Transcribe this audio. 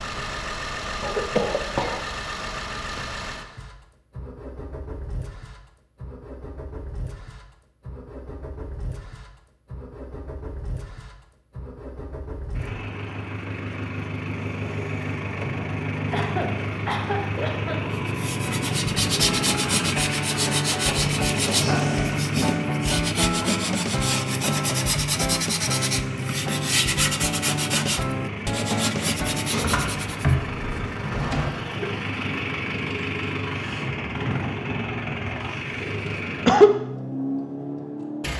(no speech)